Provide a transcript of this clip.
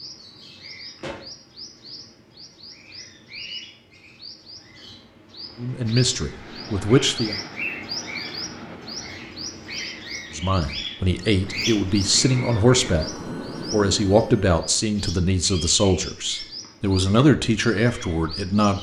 And mystery with which the his mind. When he ate, it would be sitting on horseback, or as he walked about, seeing to the needs of the soldiers. There was another teacher afterward at Nag